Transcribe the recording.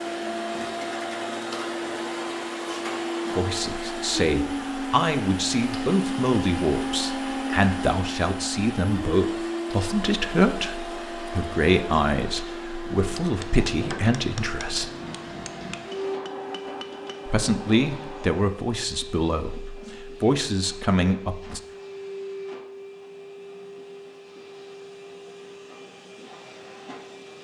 Voices say, I would see both mouldy wolves, and thou shalt see them both. Doesn't it hurt? Her grey eyes were full of pity and interest. Presently, there were voices below, voices coming up the